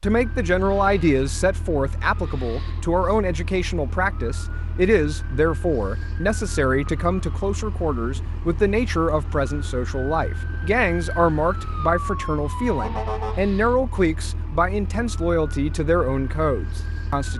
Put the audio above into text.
To make the general ideas set forth applicable to our own educational practice, it is, therefore, necessary to come to closer quarters with the nature of present social life. Gangs are marked by fraternal feeling, and narrow cliques by intense loyalty to their own codes.